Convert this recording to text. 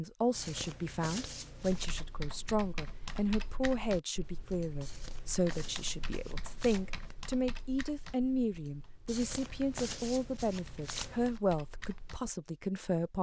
also should be found when she should grow stronger and her poor head should be clearer, so that she should be able to think, to make Edith and Miriam the recipients of all the benefits her wealth could possibly confer upon